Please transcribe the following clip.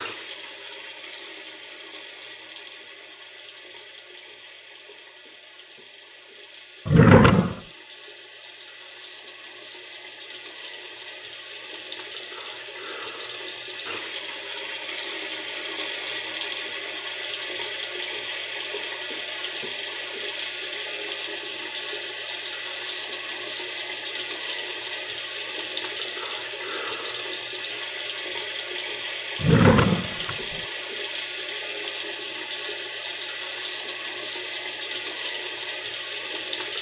(no speech)